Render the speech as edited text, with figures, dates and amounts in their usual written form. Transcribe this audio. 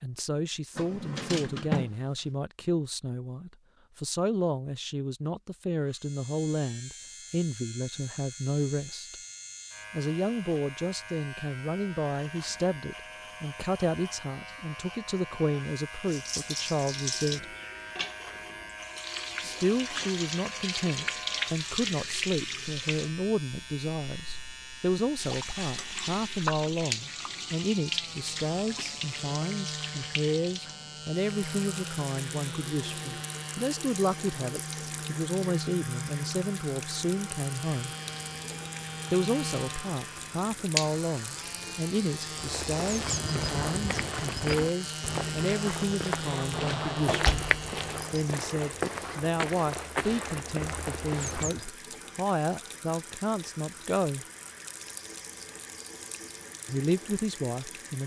And so she thought and thought again how she might kill Snow White, for so long as she was not the fairest in the whole land, envy let her have no rest. As a young boar just then came running by, he stabbed it, and cut out its heart, and took it to the Queen as a proof that the child was dead. Still she was not content, and could not sleep for her inordinate desires. There was also a park, half a mile long, and in it were stags, and hinds, and hares, and everything of the kind one could wish for. But as good luck would have it, it was almost evening, and the 7 dwarfs soon came home. There was also a park, half a mile long, and in it were stags, and hinds, and hares, and everything of the kind one could wish for. Then he said, "Thou wife, be content with being pope, higher thou canst not go." He lived with his wife in